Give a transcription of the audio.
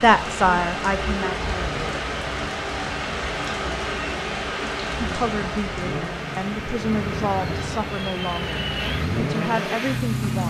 That, sire, I cannot handle. He covered deeply, and the prisoner resolved to suffer no longer, and to have everything he wanted.